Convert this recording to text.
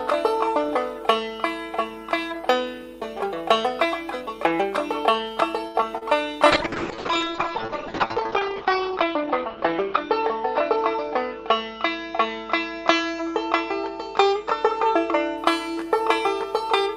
(no speech)